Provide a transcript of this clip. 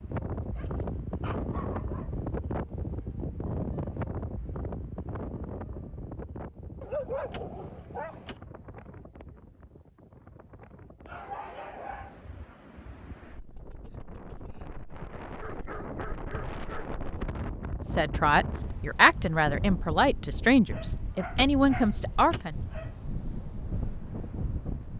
said Trot. "You're acting rather impolite to strangers. If anyone comes to our country..."